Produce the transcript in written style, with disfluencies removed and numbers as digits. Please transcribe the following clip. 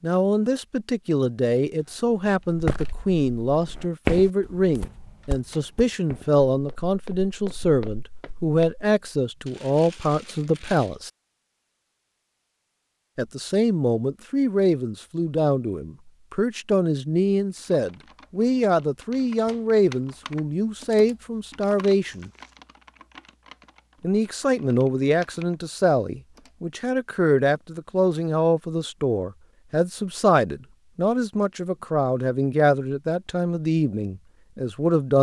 Now on this particular day, it so happened that the queen lost her favorite ring, and suspicion fell on the confidential servant who had access to all parts of the palace. At the same moment 3 ravens flew down to him, perched on his knee, and said, "We are the 3 young ravens whom you saved from starvation." In the excitement over the accident to Sally, which had occurred after the closing hour for the store, had subsided, not as much of a crowd having gathered at that time of the evening as would have done